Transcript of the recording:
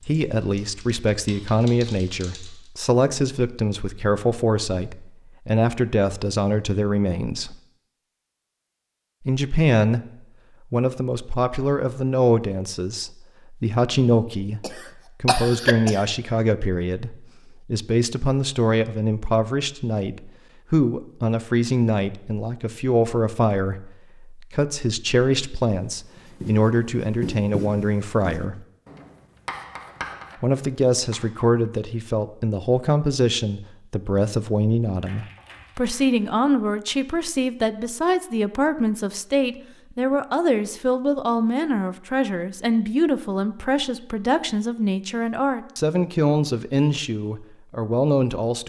He, at least, respects the economy of nature, selects his victims with careful foresight, and after death does honor to their remains. In Japan, one of the most popular of the No dances, the Hachinoki, composed during the Ashikaga period, is based upon the story of an impoverished knight who, on a freezing night and lack of fuel for a fire, cuts his cherished plants in order to entertain a wandering friar. One of the guests has recorded that he felt in the whole composition the breath of waning autumn. Proceeding onward, she perceived that besides the apartments of state, there were others filled with all manner of treasures and beautiful and precious productions of nature and art. 7 kilns of Enshu are well known to all students.